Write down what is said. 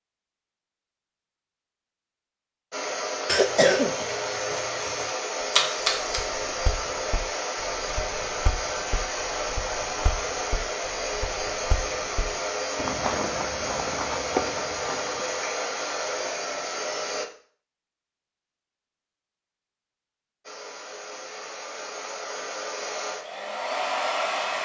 (no speech)